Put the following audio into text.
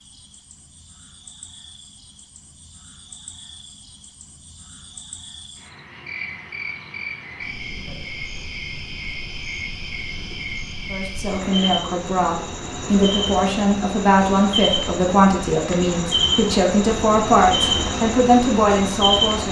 First soak in milk or broth in the proportion of about 1/5 of the quantity of the meat. Cook into 4 parts and put them to boil in salt water.